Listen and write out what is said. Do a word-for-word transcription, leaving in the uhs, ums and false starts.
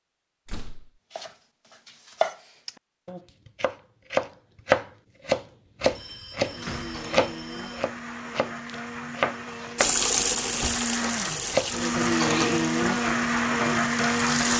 (no speech)